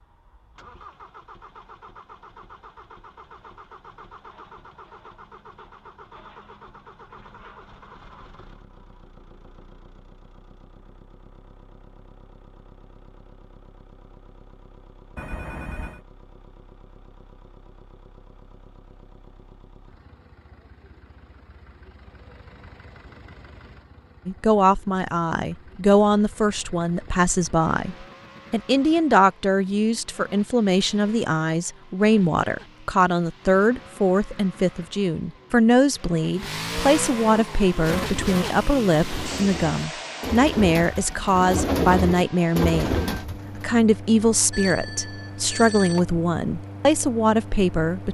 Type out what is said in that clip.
Go off my eye. Go on the first one that passes by. An Indian doctor used for inflammation of the eyes rainwater, caught on the 3rd, 4th, and 5th of June. For nosebleed, place a wad of paper between the upper lip and the gum. Nightmare is caused by the nightmare man, a kind of evil spirit, struggling with one. Place a wad of paper